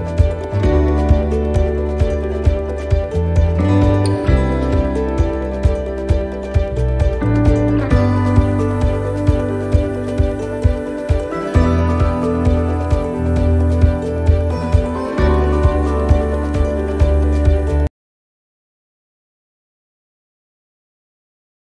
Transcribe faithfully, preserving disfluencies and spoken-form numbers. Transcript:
(no speech)